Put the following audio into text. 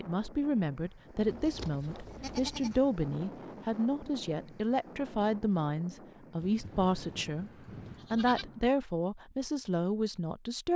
It must be remembered that at this moment Mr. Daubeny had not as yet electrified the minds of East Barsetshire, and that, therefore, Mrs. Lowe was not disturbed